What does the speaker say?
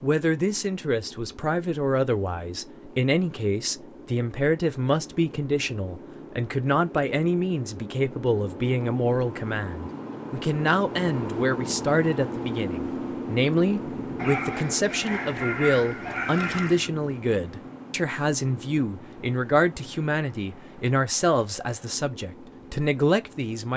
Whether this interest was private or otherwise, in any case, the imperative must be conditional, and could not by any means be capable of being a moral command. We can now end where we started at the beginning, namely, with the conception of a will unconditionally good. Nature has in view, in regard to humanity, in ourselves as the subject. To neglect these might